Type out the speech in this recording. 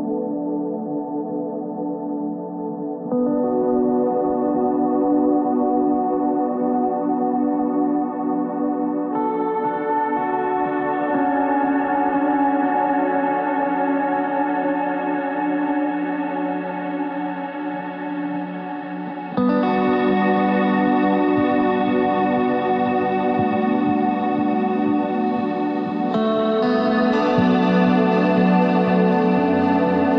(no speech)